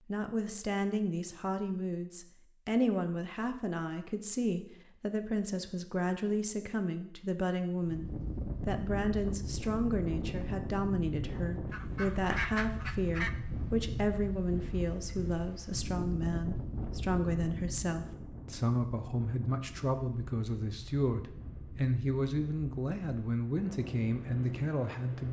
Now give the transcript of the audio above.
Notwithstanding these haughty moods, anyone with half an eye could see that the Princess was gradually succumbing to the budding woman, that Brandon's stronger nature had dominated her with that half fear which every woman feels who loves a strong man, stronger than herself. Summer Pahom had much trouble because of the steward, and he was even glad when winter came and the cattle had to